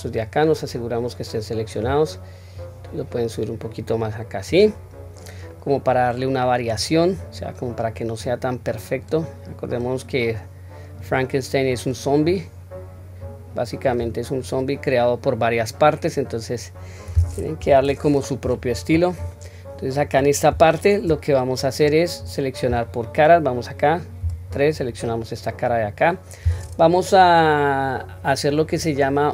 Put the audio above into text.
De acá nos aseguramos que estén seleccionados. Lo pueden subir un poquito más acá, así como para darle una variación, o sea, como para que no sea tan perfecto. Recordemos que Frankenstein es un zombie, básicamente es un zombie creado por varias partes, entonces tienen que darle como su propio estilo. Entonces acá en esta parte lo que vamos a hacer es seleccionar por caras. Vamos acá, 3, seleccionamos esta cara de acá. Vamos a hacer lo que se llama